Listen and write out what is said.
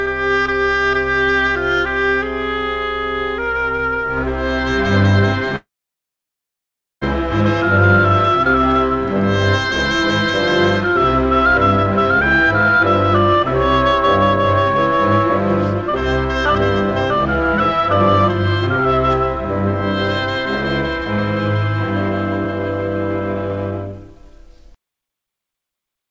(no speech)